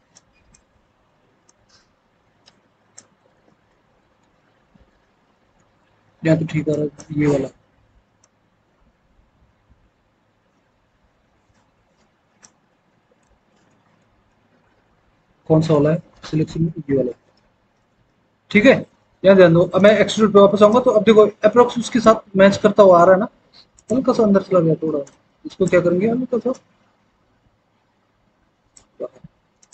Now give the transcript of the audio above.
या तो ठीक है ये वाला कौन सा वाला है सिलेक्शन, ये वाला, ठीक है। यहाँ ध्यान दो, अब मैं एक्सट्रूड पे वापस आऊंगा तो अब देखो अप्रोक्स उसके साथ मैच करता हुआ आ रहा है ना, हल्का सा अंदर चला गया थोड़ा, इसको क्या करेंगे हल्का सा